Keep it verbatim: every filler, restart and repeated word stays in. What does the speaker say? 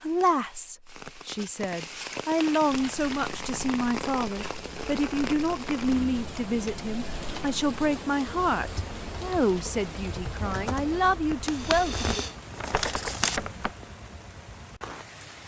"Alas," she said, "I long so much to see my father, that if you do not give me leave to visit him I shall break my heart." "No," said Beauty, crying, "I love you too well to be